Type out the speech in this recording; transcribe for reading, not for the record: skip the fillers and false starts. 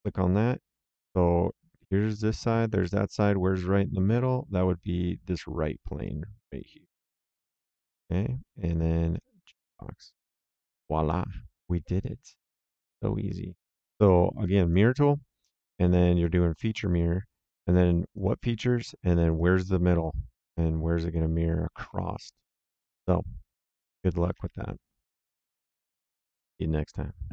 click on that. So here's this side, there's that side. Where's right in the middle? That would be this right plane right here. Okay, and then box. Voila, we did it. So easy. So again, mirror tool, and then you're doing feature mirror, and then what features, and then where's the middle, and where's it going to mirror across. So good luck with that. See you next time.